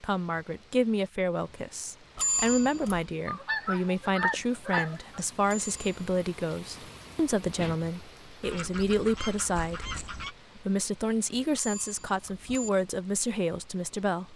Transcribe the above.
Come, Margaret, give me a farewell kiss. And remember, my dear, where you may find a true friend as far as his capability goes. Of the gentleman, it was immediately put aside, but Mr. Thornton's eager senses caught some few words of Mr. Hale's to Mr. Bell.